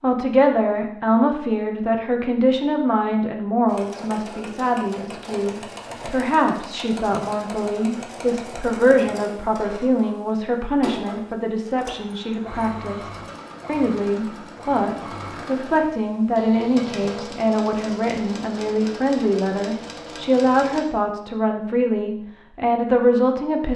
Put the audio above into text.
Altogether, Alma feared that her condition of mind and morals must be sadly askew. Perhaps, she thought mournfully, this perversion of proper feeling was her punishment for the deception she had practiced. But, reflecting that in any case Anna would have written a merely friendly letter, she allowed her thoughts to run freely, and the resulting epistle